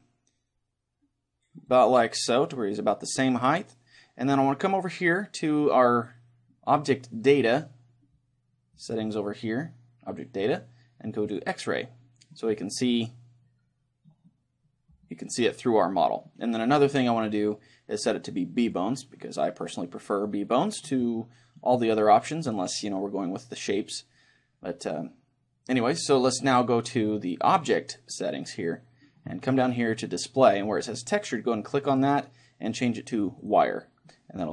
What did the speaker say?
about like so, to where he's about the same height. And then I want to come over here to our object data settings over here, object data, and go to X-ray, so we can see. You can see it through our model. And then another thing I want to do is set it to be B-bones, because I personally prefer B-bones to all the other options, unless, you know, we're going with the shapes. But anyway, so let's now go to the object settings here and come down here to display, and where it says textured, go and click on that and change it to wire. And that'll